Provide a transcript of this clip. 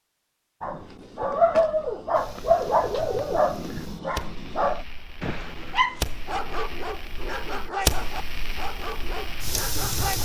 (no speech)